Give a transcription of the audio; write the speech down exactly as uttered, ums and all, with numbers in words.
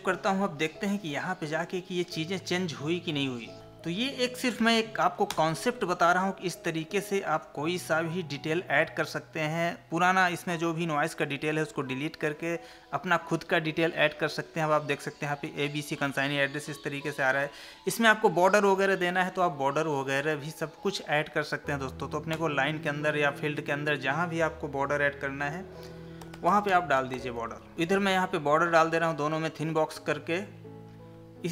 करता हूँ। अब देखते हैं कि यहाँ पे जाके कि ये चीज़ें चेंज हुई कि नहीं हुई। तो ये एक सिर्फ मैं एक आपको कॉन्सेप्ट बता रहा हूँ कि इस तरीके से आप कोई सा भी डिटेल ऐड कर सकते हैं। पुराना इसमें जो भी नॉइस का डिटेल है उसको डिलीट करके अपना खुद का डिटेल ऐड कर सकते हैं। अब आप देख सकते हैं यहाँ पे A B C consignee address इस तरीके से आ रहा है। इसमें आपको बॉर्डर वगैरह देना है तो आप बॉर्डर वगैरह भी सब कुछ ऐड कर सकते हैं दोस्तों। तो अपने को लाइन के अंदर या फील्ड के अंदर जहाँ भी आपको बॉर्डर ऐड करना है वहाँ पर आप डाल दीजिए बॉर्डर। इधर मैं यहाँ पर बॉर्डर डाल दे रहा हूँ दोनों में थिन बॉक्स करके।